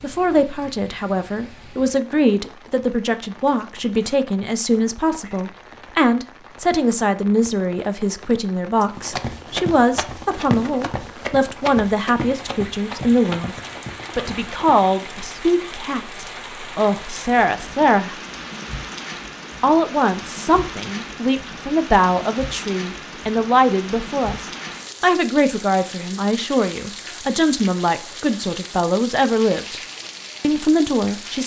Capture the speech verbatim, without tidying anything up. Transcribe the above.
Before they parted, however, it was agreed that the projected walk should be taken as soon as possible, and, setting aside the misery of his quitting their box, she was, upon the whole, left one of the happiest creatures in the world. But to be called a sweet cat! Oh, Sarah, Sarah! All at once something leaped from the bough of a tree and alighted before us. I have a great regard for him, I assure you. A gentleman-like, good sort of fellow as ever lived. From the door she